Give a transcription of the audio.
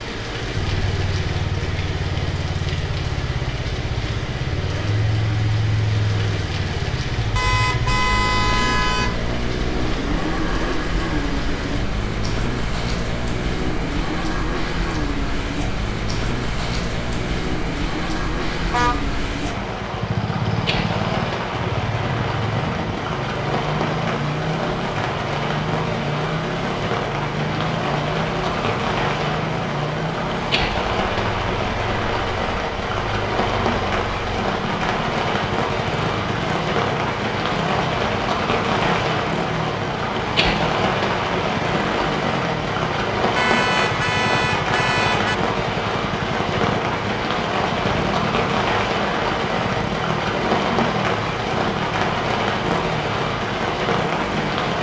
(no speech)